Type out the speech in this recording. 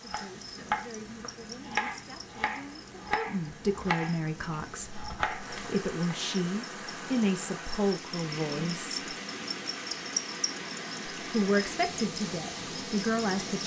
declared Mary Cox, if it were she, in a sepulchral voice. "Who were expected today?" the girl asked the